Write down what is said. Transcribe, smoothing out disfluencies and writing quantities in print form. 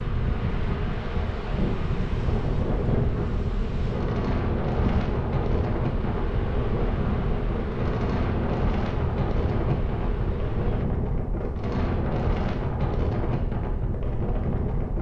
(no speech)